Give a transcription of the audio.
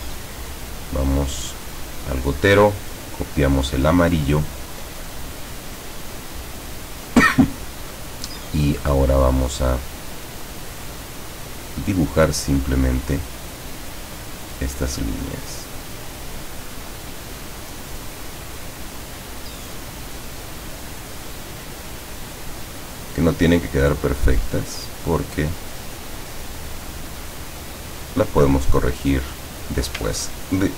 Vamos al gotero, copiamos el amarillo y ahora vamos a dibujar simplemente estas líneas. Que no tienen que quedar perfectas porque las podemos corregir después.